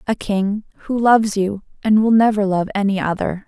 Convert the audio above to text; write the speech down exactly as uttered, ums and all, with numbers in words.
a king who loves you and will never love any other.